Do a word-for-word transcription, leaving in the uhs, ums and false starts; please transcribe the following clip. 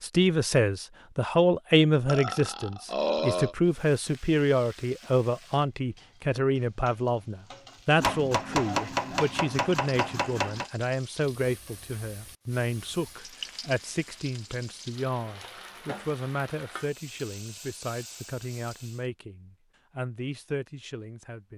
Steva says the whole aim of her existence is to prove her superiority over Auntie Katerina Pavlovna. That's all true, but she's a good-natured woman, and I am so grateful to her. Named Sook at sixteen pence the yard, which was a matter of thirty shillings besides the cutting out and making, and these thirty shillings have been